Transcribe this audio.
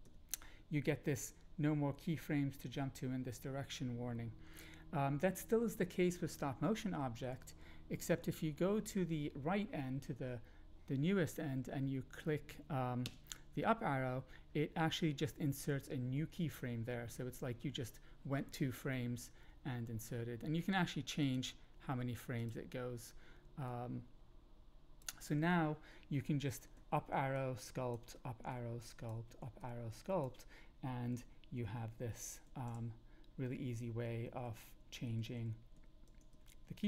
you get this no more keyframes to jump to in this direction warning. That still is the case with stop motion object, except if you go to the right end, to the newest end, and you click the up arrow, it actually just inserts a new keyframe there. So it's like you just went 2 frames and inserted. And you can actually change how many frames it goes. So now you can just up arrow, sculpt, up arrow, sculpt, up arrow, sculpt, and you have this really easy way of changing the key.